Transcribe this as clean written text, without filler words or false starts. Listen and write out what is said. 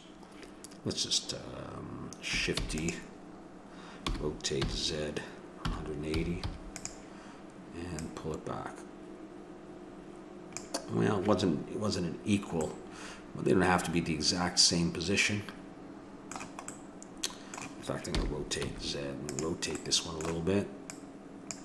Let's just Shift D, rotate Z 180, and pull it back. Well, it wasn't an equal, but they don't have to be the exact same position. In fact, I'm going to rotate Z and rotate this one a little bit.